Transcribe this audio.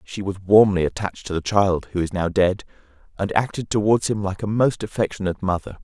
She was warmly attached to the child, who is now dead, and acted towards him like a most affectionate mother.